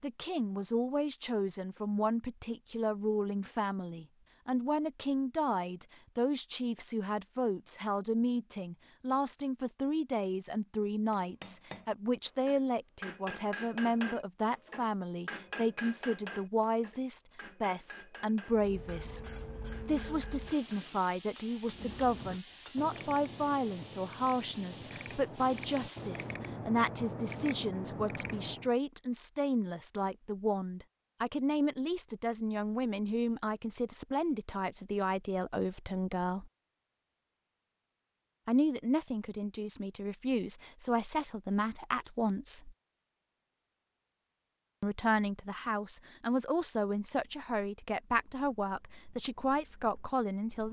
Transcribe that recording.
The king was always chosen from one particular ruling family, and when a king died, those chiefs who had votes held a meeting lasting for 3 days and 3 nights, at which they elected whatever member of that family they considered the wisest, best, and bravest. This was to signify that he was to govern not by violence or harshness, but by justice, and that his decisions were to be straight and stainless like the wand. I could name at least a dozen young women whom I consider splendid types of the ideal Overton girl. I knew that nothing could induce me to refuse, so I settled the matter at once. Returning to the house, and was also in such a hurry to get back to her work that she quite forgot Colin until